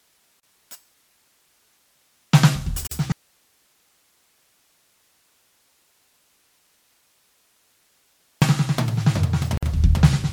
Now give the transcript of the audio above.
(no speech)